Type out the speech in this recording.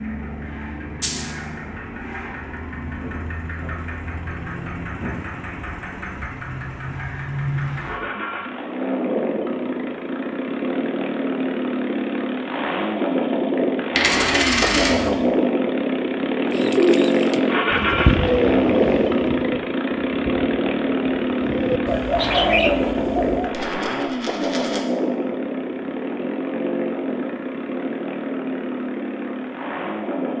(no speech)